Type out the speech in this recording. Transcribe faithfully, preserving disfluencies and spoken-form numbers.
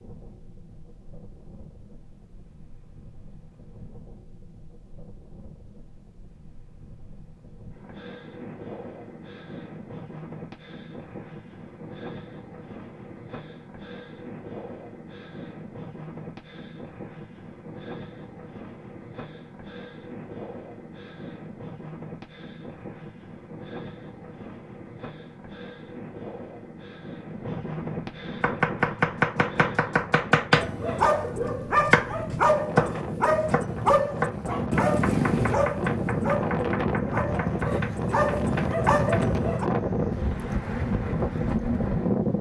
(no speech)